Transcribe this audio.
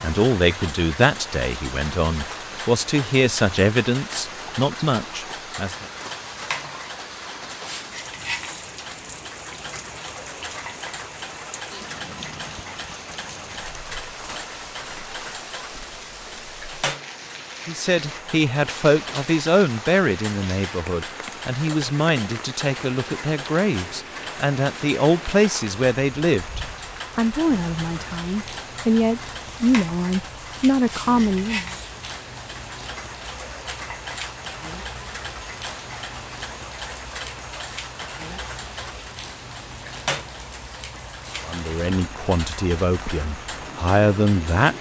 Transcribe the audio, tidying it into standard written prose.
And all they could do that day, he went on, was to hear such evidence, not much, as... He said he had folk of his own buried in the neighbourhood, and he was minded to take a look at their graves, and at the old places where they'd lived. I'm born out of my time, and yet, you know, I'm not a common woman. Under any quantity of opium. Higher than that,